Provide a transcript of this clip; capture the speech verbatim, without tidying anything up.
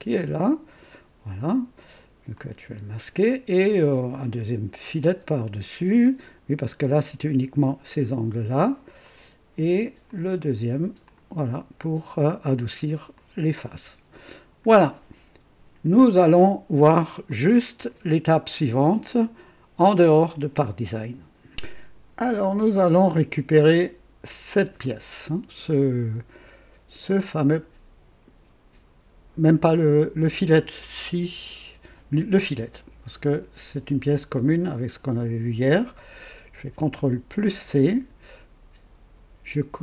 qui est là, voilà, lequel je vais le masquer, et euh, un deuxième filet par-dessus, oui, parce que là c'était uniquement ces angles-là, et le deuxième, voilà, pour euh, adoucir les faces. Voilà, nous allons voir juste l'étape suivante, en dehors de Part Design. Alors nous allons récupérer cette pièce, hein, ce, ce fameux, même pas le, le filet, si, le filet, parce que c'est une pièce commune avec ce qu'on avait vu hier. Je fais contrôle plus C, je